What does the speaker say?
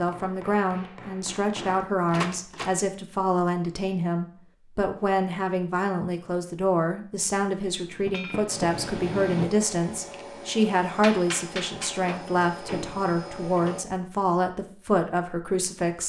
up from the ground and stretched out her arms as if to follow and detain him. But when, having violently closed the door, the sound of his retreating footsteps could be heard in the distance, she had hardly sufficient strength left to totter towards and fall at the foot of her crucifix.